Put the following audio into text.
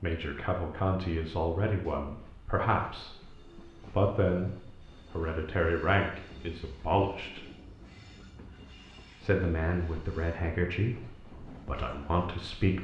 Major Cavalcanti is already one, perhaps, but then hereditary rank is abolished," said the man with the red handkerchief. "But I want to speak